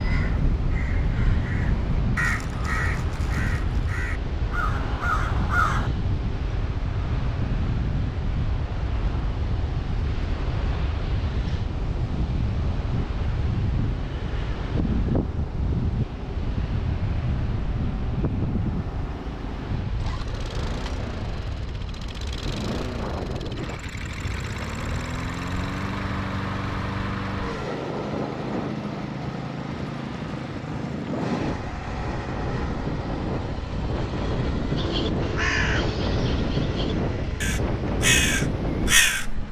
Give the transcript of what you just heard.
(no speech)